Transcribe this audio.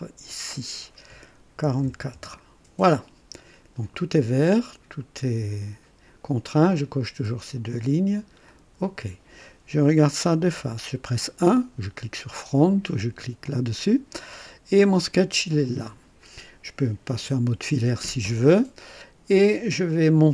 ici, 44. Voilà. Donc tout est vert, tout est contraint. Je coche toujours ces deux lignes. OK. Je regarde ça de face. Je presse 1, je clique sur Front, je clique là-dessus. Et mon sketch, il est là. Je peux passer en mode filaire si je veux. Et je vais monter.